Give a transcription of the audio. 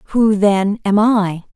Who then am I?